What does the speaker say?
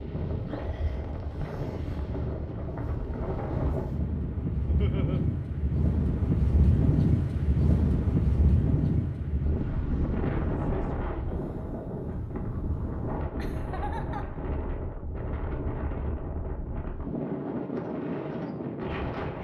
(no speech)